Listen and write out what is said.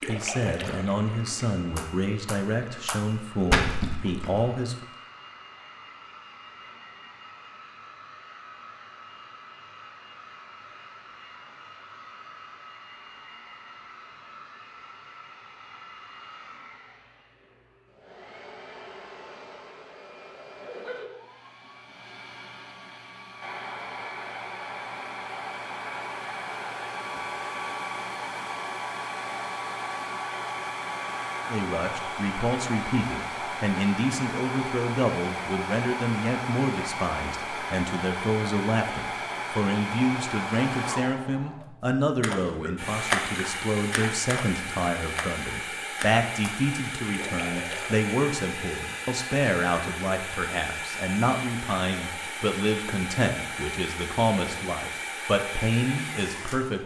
He said, and on his sun with rays direct shone full, be all his They rushed, repulse repeated, an indecent overthrow double would render them yet more despised, and to their foes a laughter. For in view stood rank of seraphim, another row in posture to explode their second tire of thunder. Back defeated to return, they works abhorred, will spare out of life perhaps, and not repine, but live content, which is the calmest life. But pain is perfect.